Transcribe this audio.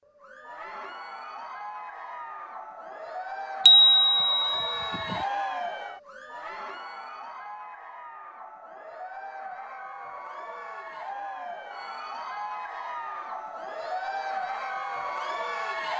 (no speech)